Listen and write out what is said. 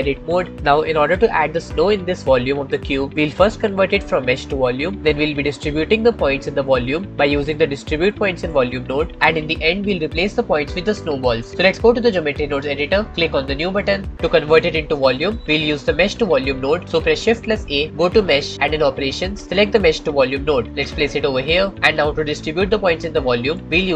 edit mode. Now in order to add the snow in this volume of the cube, we'll first convert it from mesh to volume. Then we'll be distributing the points in the volume by using the distribute points in volume node, and in the end we'll replace the points with the snowballs. So let's go to the geometry nodes editor, click on the new button. To convert it into volume, we'll use the mesh to volume node. So press Shift+A, go to mesh, and in operations select the mesh to volume node. Let's place it over here, and now to distribute the points in the volume, we'll use